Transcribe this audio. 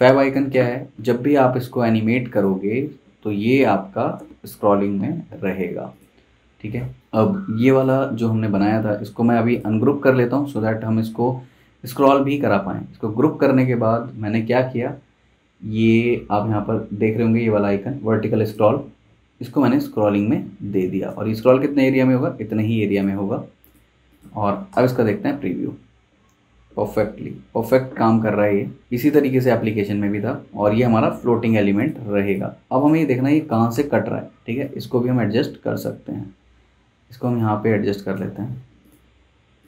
Fab icon क्या है, जब भी आप इसको एनिमेट करोगे तो ये आपका स्क्रॉलिंग में रहेगा, ठीक है। अब ये वाला जो हमने बनाया था इसको मैं अभी अनग्रुप कर लेता हूँ सो दैट हम इसको स्क्रॉल भी करा पाएँ। इसको ग्रुप करने के बाद मैंने क्या किया, ये आप यहाँ पर देख रहे होंगे ये वाला आइकन वर्टिकल स्क्रॉल, इसको मैंने स्क्रॉलिंग में दे दिया और ये स्क्रॉल कितने एरिया में होगा, इतने ही एरिया में होगा। और अब इसका देखते हैं प्रीव्यू। परफेक्ट काम कर रहा है ये। इसी तरीके से एप्लीकेशन में भी था और ये हमारा फ्लोटिंग एलिमेंट रहेगा। अब हमें ये देखना है ये कहाँ से कट रहा है, ठीक है। इसको भी हम एडजस्ट कर सकते हैं, इसको हम यहाँ पे एडजस्ट कर लेते हैं।